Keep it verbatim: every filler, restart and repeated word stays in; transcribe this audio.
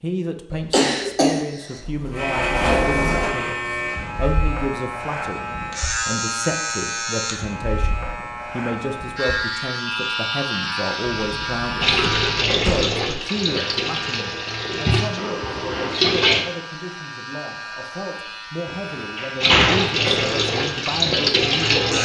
He that paints the experience of human life only gives a flattering and deceptive representation. He may just as well pretend that the heavens are always clouded. So, peculiar to matrimony, and some look at other conditions of life are felt more heavily when they are moving themselves in the boundaries of